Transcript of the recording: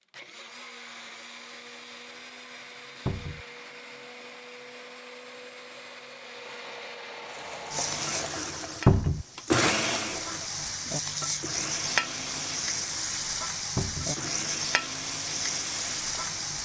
(no speech)